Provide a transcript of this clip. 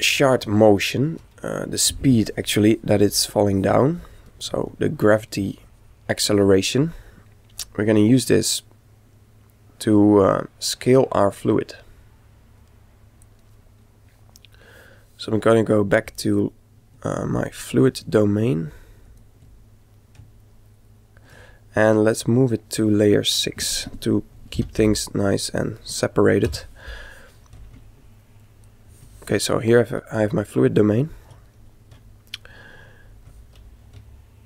shard motion, the speed actually that it's falling down, so the gravity acceleration. We're going to use this to scale our fluid. So I'm going to go back to my fluid domain, and let's move it to layer 6 to keep things nice and separated. Okay, so here I have my fluid domain.